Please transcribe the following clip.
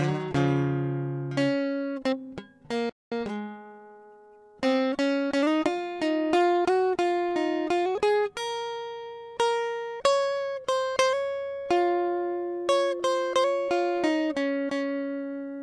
(no speech)